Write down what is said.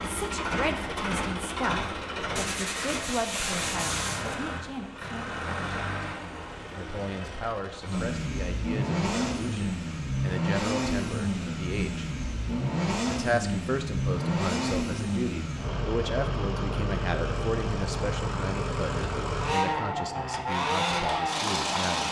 It's such a dreadful tasting stuff, but it's a good blood profile. Isn't it, Janet? Napoleon's power suppressed the ideas of the revolution and the general temper of the age. A task he first imposed upon himself as a duty, but which afterwards became a habit, affording him a special kind of pleasure in the consciousness of being occupied with foolish matters.